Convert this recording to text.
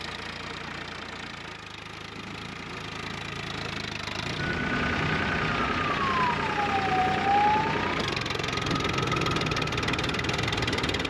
(no speech)